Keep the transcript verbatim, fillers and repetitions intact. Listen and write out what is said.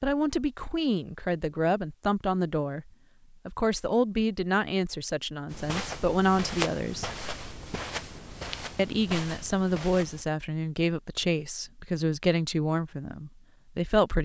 "But I want to be queen," cried the grub, and thumped on the door. Of course the old bee did not answer such nonsense, but went on to the others. At Egan that some of the boys this afternoon gave up the chase, because it was getting too warm for them. They felt pretty